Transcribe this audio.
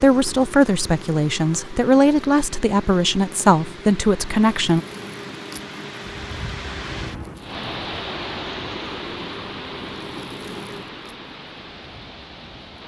There were still further speculations that related less to the apparition itself than to its connection.